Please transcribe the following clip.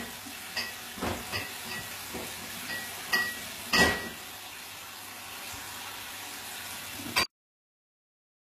(no speech)